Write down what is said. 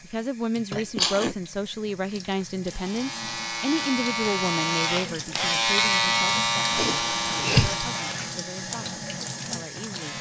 Because of women's recent growth and socially recognized independence, any individual woman may waver between equating her self-respect with her husband's, or vice versa, easily.